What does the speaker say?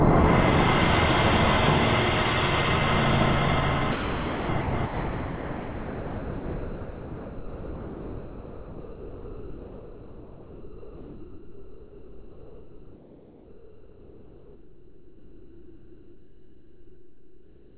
(no speech)